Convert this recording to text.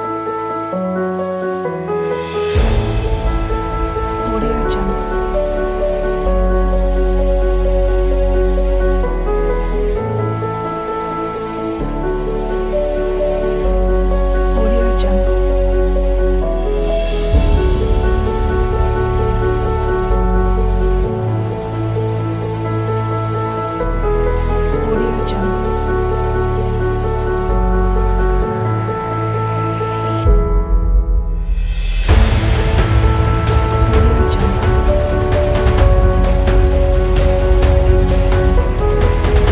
(no speech)